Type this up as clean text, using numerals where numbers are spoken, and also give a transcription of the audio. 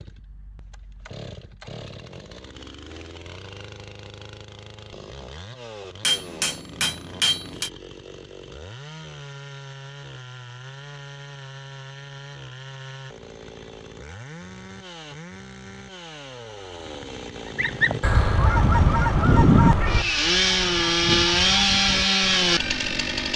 (no speech)